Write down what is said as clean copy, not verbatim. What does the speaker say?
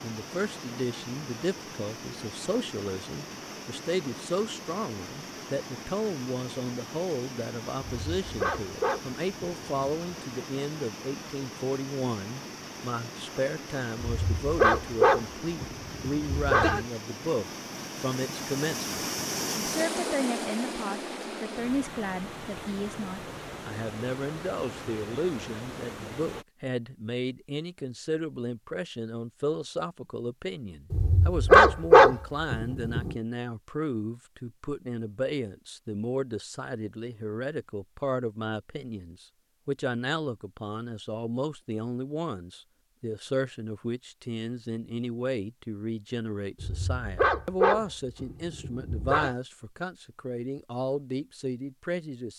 In the first edition, the difficulties of socialism were stated so strongly that the tone was on the whole that of opposition to it. From April following to the end of 1841, my spare time was devoted to a complete rewriting of the book from its commencement. Sir Paternet and the pot, the attorney is glad that he is not. I have never indulged the illusion that the book had made any considerable impression on philosophical opinion. I was much more inclined than I can now prove to put in abeyance the more decidedly heretical part of my opinions, which I now look upon as almost the only ones, the assertion of which tends in any way to regenerate society. Never was such an instrument devised for consecrating all deep-seated prejudices